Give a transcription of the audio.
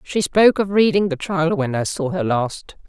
She spoke of reading the trial when I saw her last.